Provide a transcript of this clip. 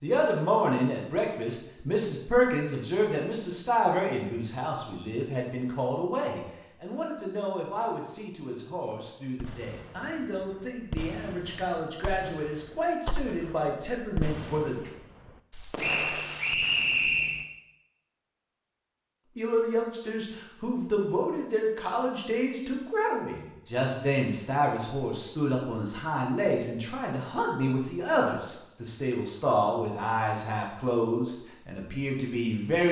The other morning at breakfast Mrs. Perkins observed that Mr. Stiver, in whose house we live, had been called away, and wanted to know if I would see to his horse through the day. "I don't think the average college graduate is quite suited by temperament for the youngsters who've devoted their college days to growing." Just then Stiver's horse stood up on his hind legs and tried to hug me with the others. The stable stall, with eyes half closed, and appeared to be very